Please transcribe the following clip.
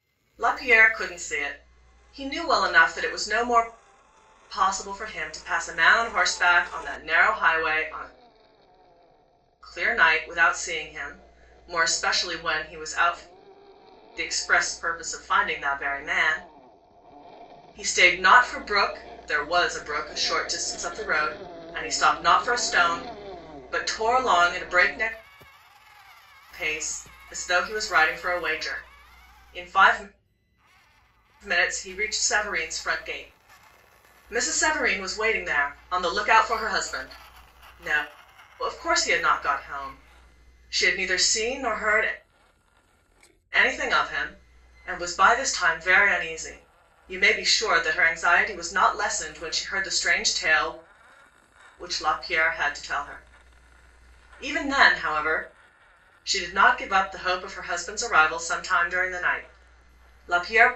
Lapierre couldn't see it. He knew well enough that it was no more possible for him to pass a man on horseback on that narrow highway on a clear night without seeing him, more especially when he was out for the express purpose of finding that very man. He stayed not for brook — there was a brook a short distance up the road — and he stopped not for a stone, but tore along at a breakneck pace, as though he was riding for a wager. In 5 minutes he reached Savareen's front gate. Mrs. Savareen was waiting there, on the lookout for her husband. No, of course he had not got home. She had neither seen nor heard anything of him, and was by this time very uneasy. You may be sure that her anxiety was not lessened when she heard the strange tale which Lapierre had to tell her. Even then, however, she did not give up the hope of her husband's arrival sometime during the night. Lapierre